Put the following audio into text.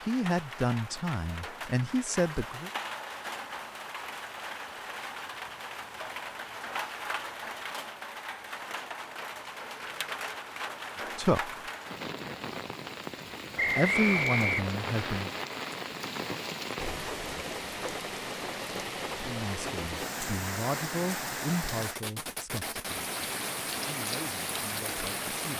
He had done time, and he said the took. Every one of them has been masculine, to be logical, impartial, skeptical.